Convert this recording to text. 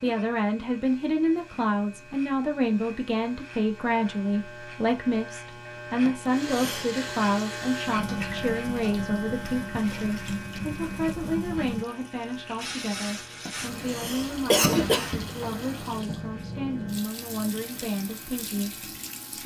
The other end had been hidden in the clouds, and now the rainbow began to fade gradually, like mist, and the sun broke through the clouds and shot its cheering rays over the pink country, until presently the rainbow had vanished altogether, and the only reminder was the lovely Polychrome standing among the wondering band of Pinkies.